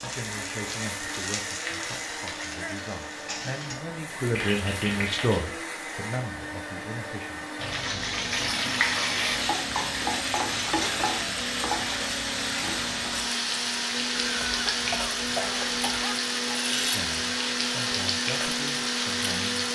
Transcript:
And when equilibrium had been restored, the number of the inefficient